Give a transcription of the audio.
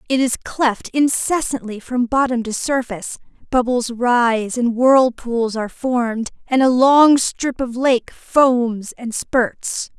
It is cleft incessantly from bottom to surface. Bubbles rise and whirlpools are formed, and a long strip of lake foams and spurts.